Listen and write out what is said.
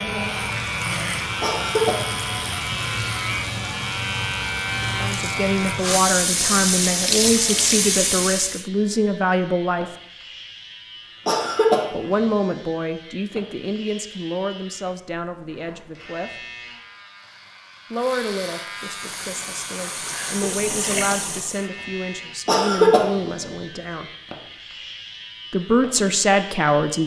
Of getting at the water at a time when they had only succeeded at the risk of losing a valuable life. But one moment, boy, do you think the Indians can lower themselves down over the edge of the cliff? Lower it a little, whispered Chris huskily, and the weight was allowed to descend a few inches, even in the gloom as it went down. The brutes are sad cowards, and